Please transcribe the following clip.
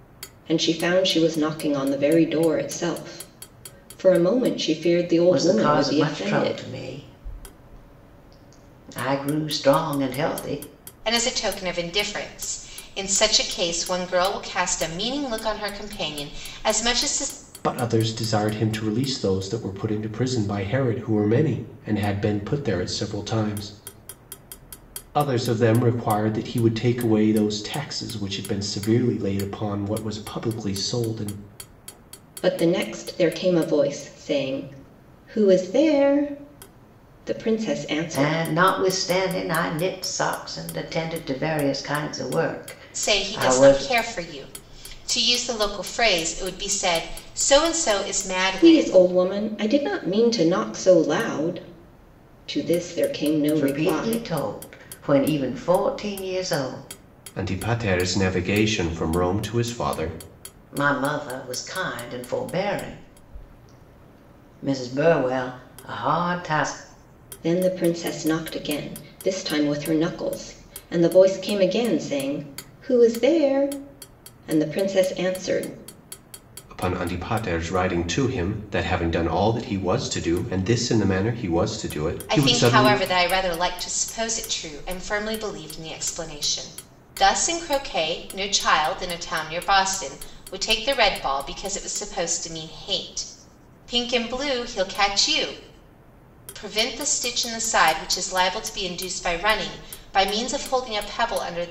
and she found she was knocking on the very door itself. For a moment she feared the old woman would be offended. Was the cause of much trouble to me. I grew strong and healthy. And as a token of indifference, in such a case one girl will cast a meaning look on her companion, as much as to... But others desired him to release those that were put into prison by Herod, who were many, and had been put there at several times. Others of them required that he would take away those taxes which had been severely laid upon what was publicly sold and... But the next there came a voice, saying, "Who is there?" The princess answered, "And notwithstanding I knit socks and attended to various kinds of work." Say he does not care for you. To use the local phrase, it would be said, "So-and-so is mad." "Please, old woman, I did not mean to knock so loud." To this there came no reply. Repeatedly told, when even 14 years old. Antipater's navigation from Rome to his father. My mother was kind and forbearing. Mrs. Burwell, a hard task. Then the princess knocked again, this time with her knuckles, and the voice came again, saying, "Who is there?" And the princess answered. Upon Antipater's writing to him, that having done all that he was to do, and this in the manner he was to do it, I think, however, that I rather like to suppose it true, and firmly believed in the explanation. Thus in croquet, no child in a town near Boston would take the red ball because it was supposed to mean hate. Pink and blue, he'll catch you. Prevent the stitch in the side which is liable to be induced by running, by means of holding a pebble under